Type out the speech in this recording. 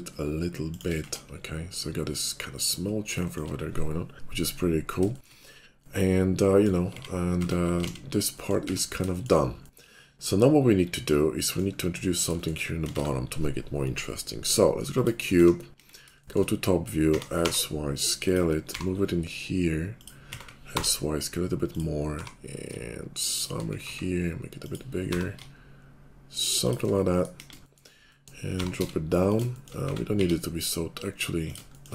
a little bit. Okay, so I got this kind of small chamfer over there going on, which is pretty cool. And you know, and this part is kind of done. So now what we need to do is we need to introduce something here in the bottom to make it more interesting. So let's grab a cube, go to top view, SY, scale it, move it in here, SY, scale it a bit more, and somewhere here, make it a bit bigger, something like that, and drop it down. We don't need it to be so, actually,